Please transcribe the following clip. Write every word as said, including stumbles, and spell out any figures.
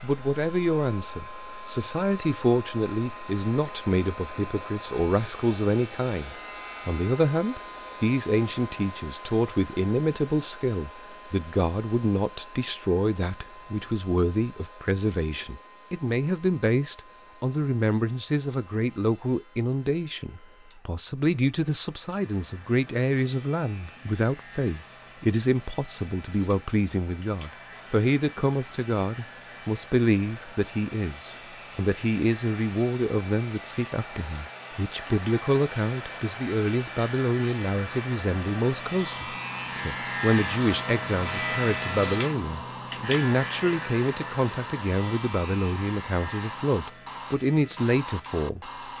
But whatever your answer, society fortunately is not made up of hypocrites or rascals of any kind. On the other hand, these ancient teachers taught with inimitable skill that God would not destroy that which was worthy of preservation. It may have been based on the remembrances of a great local inundation, possibly due to the subsidence of great areas of land. Without faith it is impossible to be well pleasing with God. For he that cometh to God must believe that he is, and that he is a rewarder of them that seek after him. Which biblical account does the earliest Babylonian narrative resemble most closely? When the Jewish exiles were carried to Babylonia, they naturally came into contact again with the Babylonian account of the flood, but in its later form,